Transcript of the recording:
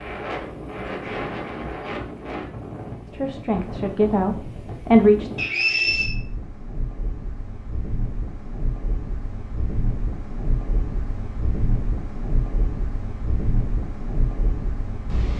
Her strength should give out and reach.